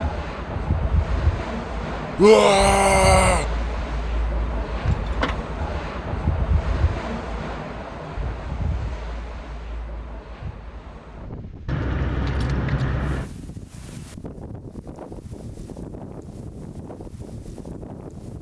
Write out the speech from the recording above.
(no speech)